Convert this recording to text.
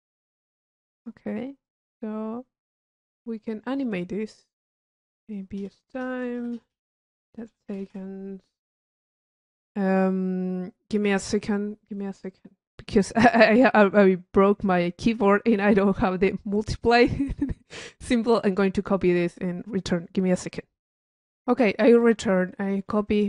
Okay, so we can animate this. Maybe it's time. That's seconds. Give me a second. Because I broke my keyboard and I don't have the multiply symbol. I'm going to copy this and return. Give me a second. Okay, I return. I copy